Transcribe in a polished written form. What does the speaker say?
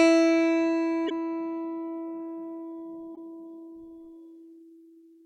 (no speech)